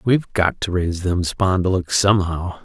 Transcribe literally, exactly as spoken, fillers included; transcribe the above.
We've got to raise them spawn to look somehow.